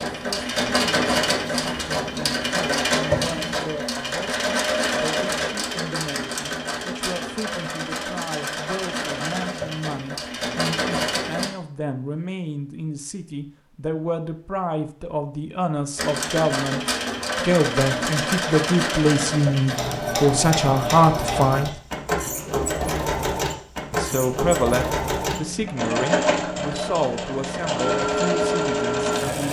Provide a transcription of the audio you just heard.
them remained in the city, they were deprived of the honors of government, killed them and keep the good place for such a hard fight. So prevalent the signalry resolved to assemble a few citizens